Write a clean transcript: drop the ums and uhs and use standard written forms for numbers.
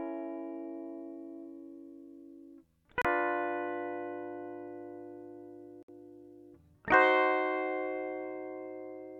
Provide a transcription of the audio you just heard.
(no speech)